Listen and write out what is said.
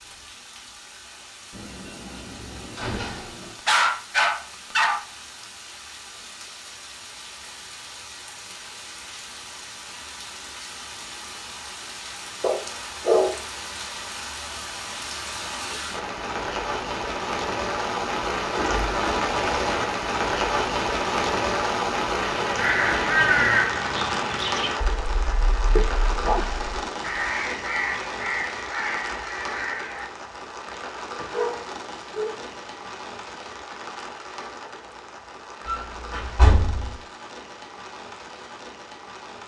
(no speech)